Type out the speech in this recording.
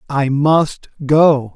I must go.